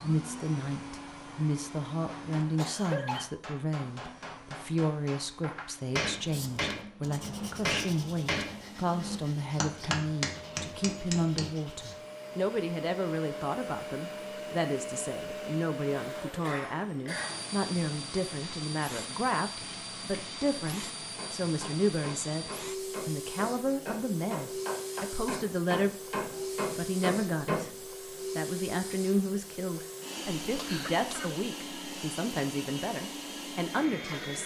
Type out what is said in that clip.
Amidst the night, amidst the heart-rending silence that prevailed, the furious grips they exchanged were like a crushing weight cast on the head of Camille to keep him underwater. Nobody had ever really thought about them. That is to say, nobody on Plutoria Avenue. Not merely different in the matter of graft, but different, so Mr. Newberry said, in the caliber of the men. I posted the letter, but he never got it. That was the afternoon he was killed. And 50 deaths a week, and sometimes even better. An undertaker